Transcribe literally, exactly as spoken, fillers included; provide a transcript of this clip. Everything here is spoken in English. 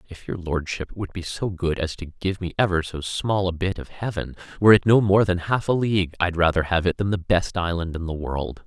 If your lordship would be so good as to give me ever so small a bit of heaven, were it no more than half a league, I'd rather have it than the best island in the world.